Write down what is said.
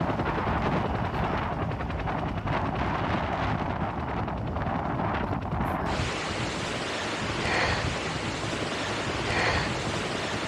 (no speech)